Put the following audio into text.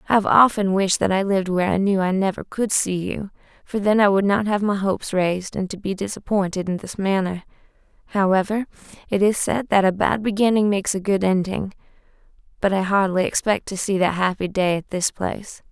I've often wished that I lived where I knew I never could see you, for then I would not have my hopes raised and to be disappointed in this manner. However, it is said that a bad beginning makes a good ending, but I hardly expect to see that happy day at this place.